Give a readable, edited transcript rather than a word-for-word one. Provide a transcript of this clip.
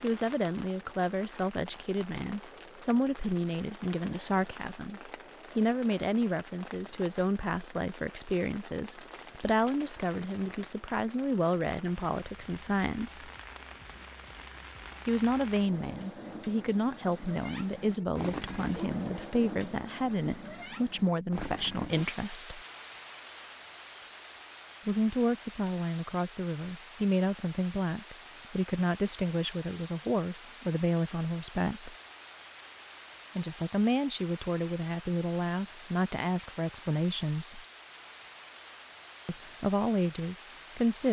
He was evidently a clever, self-educated man, somewhat opinionated and given to sarcasm. He never made any references to his own past life or experiences, but Alan discovered him to be surprisingly well-read in politics and science. He was not a vain man, but he could not help knowing that Isabel looked upon him with favor that had in it much more than professional interest. Looking towards the plow line across the river, he made out something black, but he could not distinguish whether it was a horse or the bailiff on horseback. And just like a man, she retorted with a happy little laugh, not to ask for explanations. Of all ages, consider